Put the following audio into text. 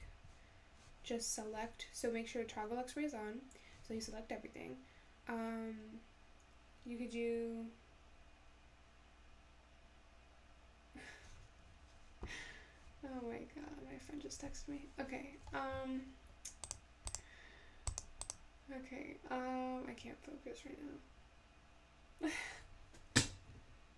just select, so make sure toggle X-ray is on, so you select everything. You could do oh my god, my friend just texted me. Okay, I can't focus right now.